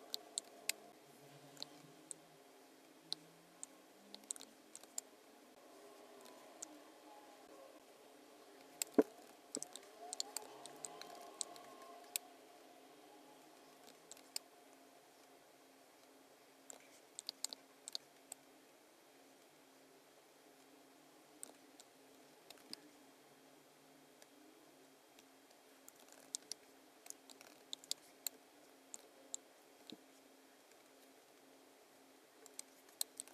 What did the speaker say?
(no speech)